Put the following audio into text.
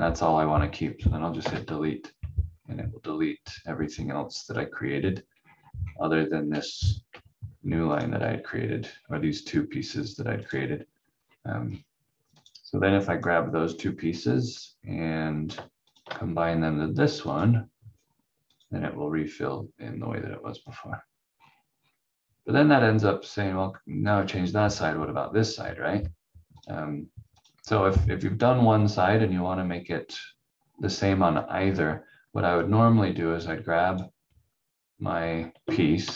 That's all I want to keep. So then I'll just hit delete, and it will delete everything else that I created other than this new line that I had created, or these two pieces that I'd created. So then if I grab those two pieces and combine them to this one, then it will refill in the way that it was before. But then that ends up saying, well, now I've changed that side, what about this side, right? So if you've done one side and you want to make it the same on either, what I would normally do is I'd grab my piece